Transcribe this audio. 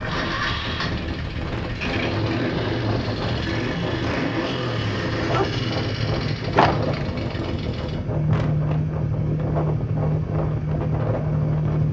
(no speech)